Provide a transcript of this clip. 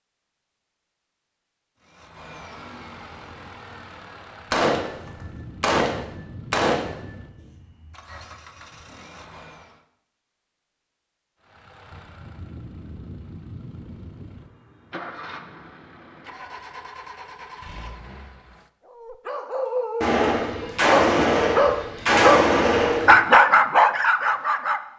(no speech)